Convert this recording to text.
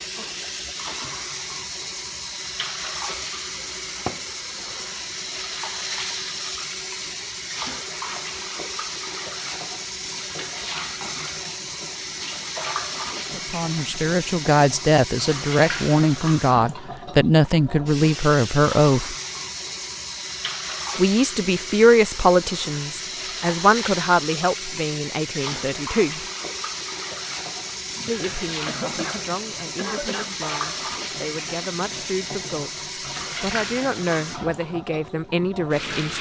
Upon her spiritual guide's death is a direct warning from God that nothing could relieve her of her oath. We used to be furious politicians, as one could hardly help being in 1832. The opinions of his strong and independent mind, they would gather much food for thought, but I do not know whether he gave them any direct instruction.